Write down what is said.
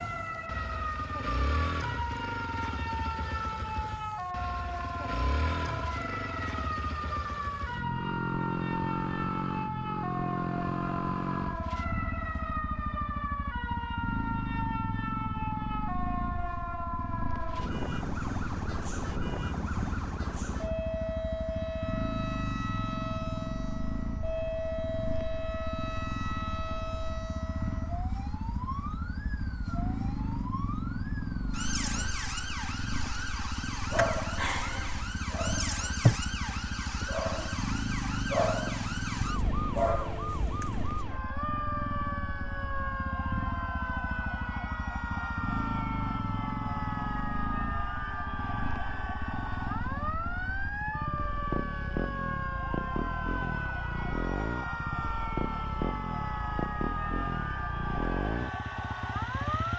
(no speech)